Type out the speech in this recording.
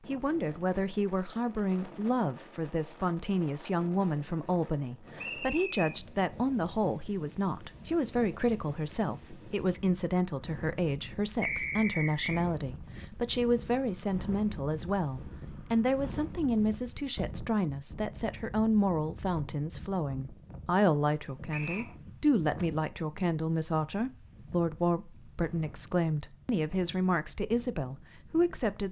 He wondered whether he were harboring love for this spontaneous young woman from Albany, but he judged that on the whole he was not. She was very critical herself. It was incidental to her age, her sex, and her nationality, but she was very sentimental as well, and there was something in Mrs. Touchette's dryness that set her own moral fountains flowing. "I'll light your candle. Do let me light your candle, Miss Archer," Lord Warburton exclaimed. Many of his remarks to Isabel, who accepted